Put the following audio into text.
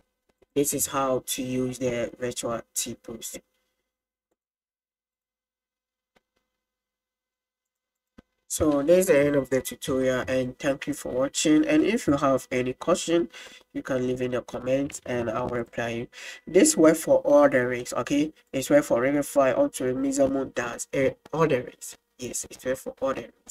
This is how to use the virtual T-post. So this is the end of the tutorial, and thank you for watching. And if you have any question, you can leave in the comments and I'll reply you. This works for all the rigs, okay? It's works for Ringify, Auto, Mizamo, Dance, all the rigs. Yes, it's works for all the rigs.